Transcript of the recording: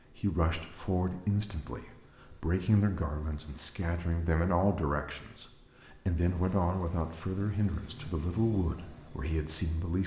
He rushed forward instantly, breaking their garlands and scattering them in all directions, and then went on without further hindrance to the little wood where he had seen Bellissima.